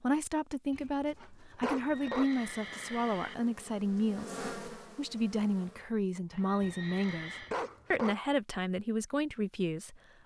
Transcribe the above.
When I stop to think about it, I can hardly bring myself to swallow our unexciting meals. I wish to be dining on curries and tamales and mangoes. Certain ahead of time that he was going to refuse,